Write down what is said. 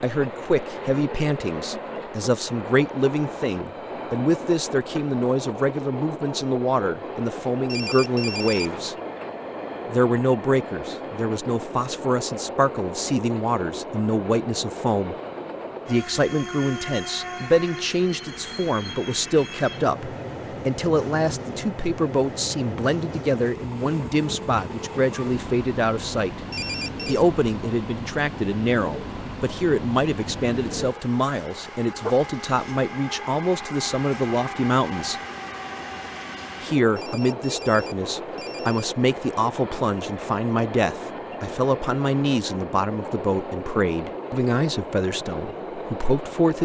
I heard quick, heavy pantings, as of some great living thing, and with this there came the noise of regular movements in the water and the foaming and gurgling of waves. There were no breakers, there was no phosphorescent sparkle of seething waters, and no whiteness of foam. The excitement grew intense, the bedding changed its form but was still kept up, until at last the two paper boats seemed blended together in one dim spot which gradually faded out of sight. The opening, it had been contracted and narrow, but here it might have expanded itself to miles, and its vaulted top might reach almost to the summit of the lofty mountains. Here, amid this darkness, I must make the awful plunge and find my death. I fell upon my knees in the bottom of the boat and prayed. The eyes of Featherstone, who poked forth